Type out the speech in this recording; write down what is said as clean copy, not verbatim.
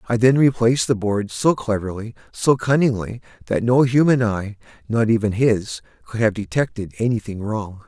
I then replaced the board so cleverly, so cunningly, that no human eye, not even his, could have detected anything wrong.